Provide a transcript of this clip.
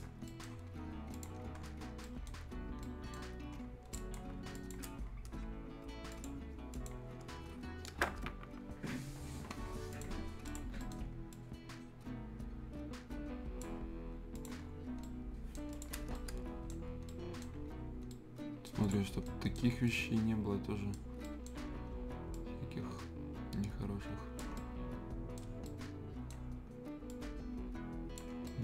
Смотрю, чтобы таких вещей не было тоже, всяких нехороших.